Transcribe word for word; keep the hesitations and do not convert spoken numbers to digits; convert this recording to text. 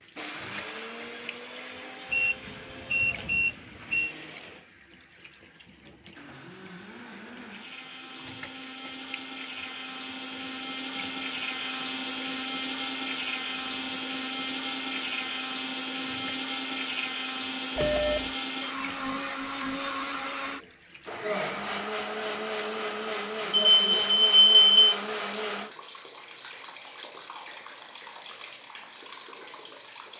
(no speech)